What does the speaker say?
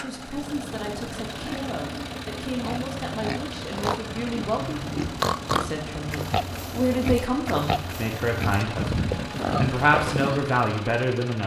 Whose presence that I took such care of, that came almost at my wish and was severely welcome to me, he said trembling. Where did they come from? Make her a kind husband, and perhaps know her value better than another.